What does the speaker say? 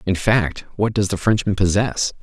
In fact, what does the Frenchman possess?